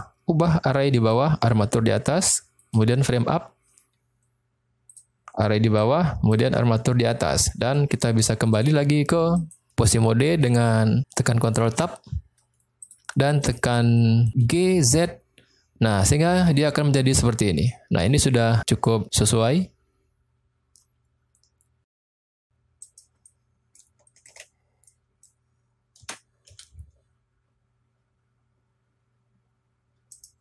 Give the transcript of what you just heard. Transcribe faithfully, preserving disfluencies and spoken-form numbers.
ubah array di bawah, armatur di atas, kemudian frame up, array di bawah, kemudian armatur di atas. Dan kita bisa kembali lagi ke posisi mode dengan tekan Ctrl Tab dan tekan G Z. Nah, sehingga dia akan menjadi seperti ini. Nah, ini sudah cukup sesuai.